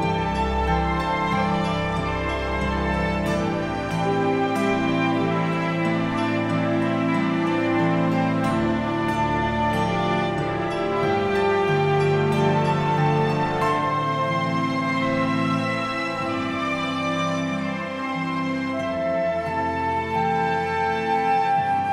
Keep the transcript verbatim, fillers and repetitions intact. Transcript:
(no speech)